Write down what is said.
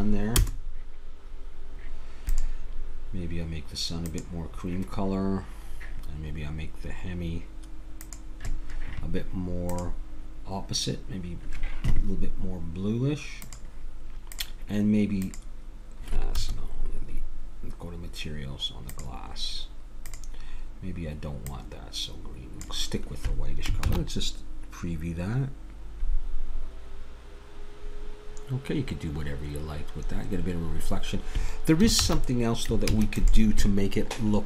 on there. Maybe I'll make the sun a bit more cream color, and maybe I'll make the Hemi a bit more opposite, maybe a little bit more bluish, and maybe go to materials on the glass. Maybe I don't want that so green. We'll stick with the whitish color. Let's just preview that. Okay, you could do whatever you like with that. Get a bit of a reflection. There is something else though that we could do to make it look